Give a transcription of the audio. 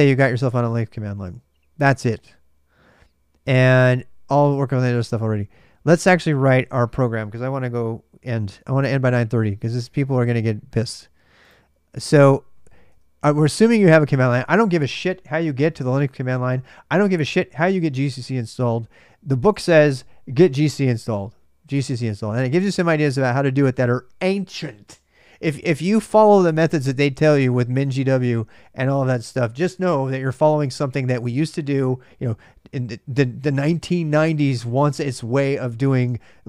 You got yourself on a live command line. That's it. And I'll work on the other stuff already. Let's actually write our program because I want to go end. I want to end by 9:30 because people are going to get pissed. So we're assuming you have a command line. I don't give a shit how you get to the Linux command line. I don't give a shit how you get GCC installed. The book says get GCC installed. And it gives you some ideas about how to do it that are ancient. If you follow the methods that they tell you with MinGW and all of that stuff, just know that you're following something that we used to do, you know, in the 1990s wants its way of doing